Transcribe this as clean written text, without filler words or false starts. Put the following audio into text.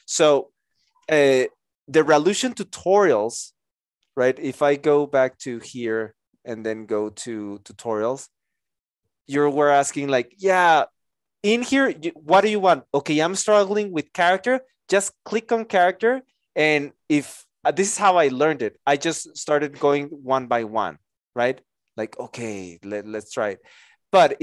So the Revolution tutorials, right? If I go back to here and then go to tutorials, we're asking like, yeah, in here, what do you want? Okay, I'm struggling with character. Just click on character. And if this is how I learned it, I just started going one by one, right? Like, okay, let's try it. But